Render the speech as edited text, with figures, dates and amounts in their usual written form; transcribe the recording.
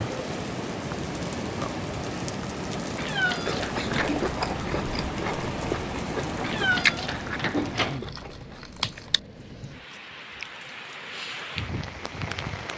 (no speech)